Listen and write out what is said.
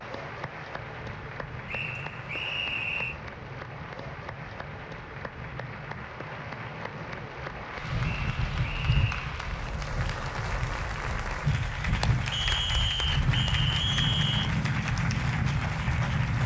(no speech)